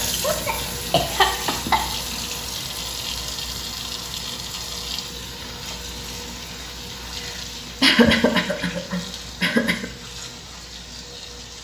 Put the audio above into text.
(no speech)